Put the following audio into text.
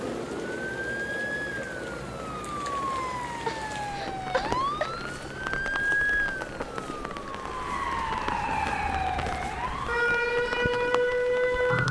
(no speech)